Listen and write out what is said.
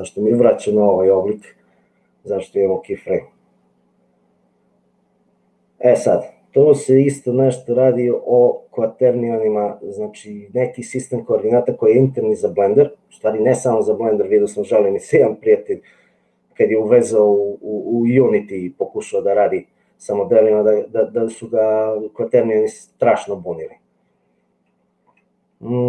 Zašto mi vraća na ovaj oblik, zašto imamo keyframe. Sad, to se isto nešto radi o kvaternionima, znači neki sistem koordinata koji je interni za Blender, u stvari ne samo za Blender, vidio sam žalim i se jedan prijatelj kad je uvezao u Unity i pokušao da radi sa modelima, da su ga kvaternioni strašno bunili.